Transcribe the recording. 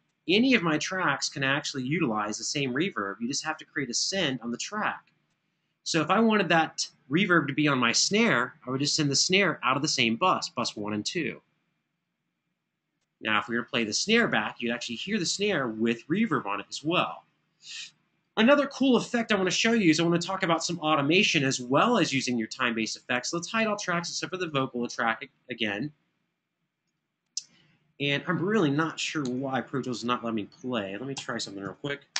any of my tracks can actually utilize the same reverb. You just have to create a send on the track. So if I wanted that reverb to be on my snare, I would just send the snare out of the same bus, bus 1 and 2. Now, if we were to play the snare back, you'd actually hear the snare with reverb on it as well. Another cool effect I want to show you is I want to talk about some automation as well as using your time-based effects. Let's hide all tracks except for the vocal track again. And I'm really not sure why Pro Tools is not letting me play. Let me try something real quick.